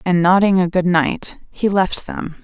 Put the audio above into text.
and nodding a good night, he left them.